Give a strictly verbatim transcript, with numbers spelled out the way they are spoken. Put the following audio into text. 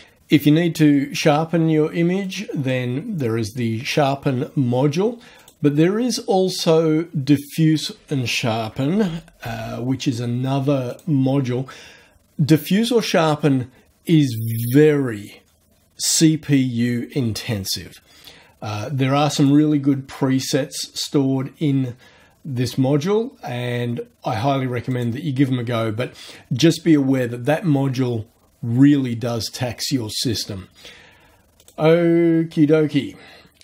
If you need to sharpen your image, then there is the sharpen module, but there is also diffuse and sharpen, uh, which is another module. Diffuse or sharpen is very C P U intensive. Uh, there are some really good presets stored in this module, and I highly recommend that you give them a go, but just be aware that that module really does tax your system. Okie dokie.